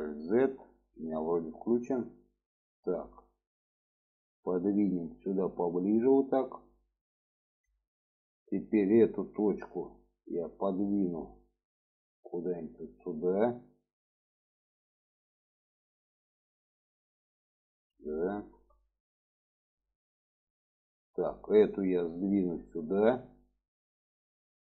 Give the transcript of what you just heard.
Z у меня вроде включен. Так, подвинем сюда поближе вот так. Теперь эту точку я подвину куда-нибудь сюда. Да. Так, эту я сдвину сюда.